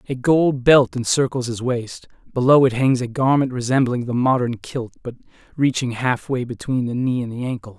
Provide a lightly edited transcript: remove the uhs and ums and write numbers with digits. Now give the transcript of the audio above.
A gold belt encircles his waist. Below it hangs a garment resembling the modern kilt, but reaching halfway between the knee and the ankle.